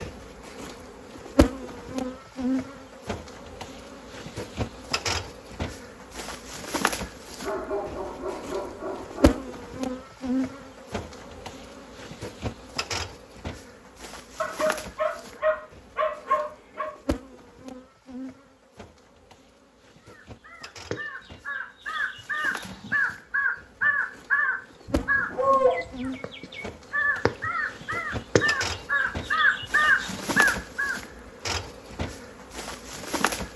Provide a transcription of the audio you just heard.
(no speech)